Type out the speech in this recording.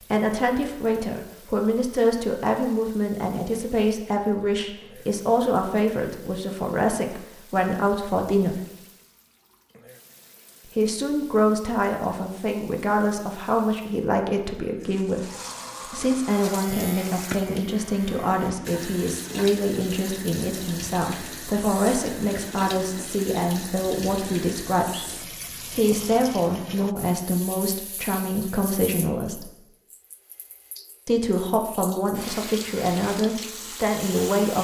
An attentive waiter who ministers to every movement and anticipates every wish is also a favorite with the thoracic when out for dinner. He soon grows tired of a thing regardless of how much he likes it to begin with. Since anyone can make a thing interesting to others if he is really interested in it himself, the thoracic makes others see and feel what he describes. He is therefore known as the most charming conversationalist. To hop from one subject to another, stand in the way of